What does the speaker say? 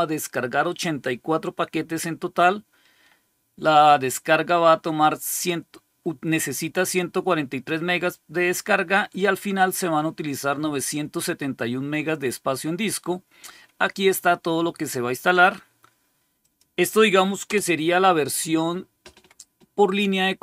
a descargar 84 paquetes en total. La descarga va a tomar necesita 143 megas de descarga y al final se van a utilizar 971 megas de espacio en disco. Aquí está todo lo que se va a instalar. Esto digamos que sería la versión por línea de